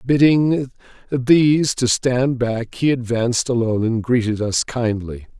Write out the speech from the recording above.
Bidding these to stand back, he advanced alone and greeted us kindly.